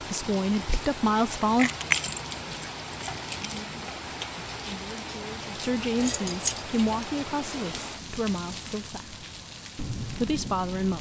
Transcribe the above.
Gascoigne had picked up Miles following Sir James Deane came walking across the waste to where Myles still sat, with his father and mother.